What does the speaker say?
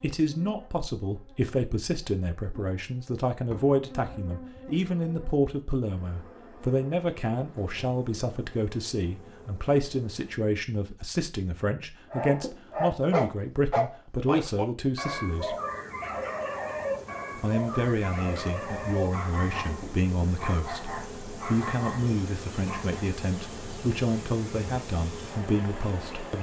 It is not possible, if they persist in their preparations, that I can avoid attacking them, even in the port of Palermo, for they never can or shall be suffered to go to sea, and placed in a situation of assisting the French against not only Great Britain, but also the two Sicilies. I am very uneasy at your and Horatio being on the coast, for you cannot move if the French make the attempt, which I am told they have done, and being repulsed.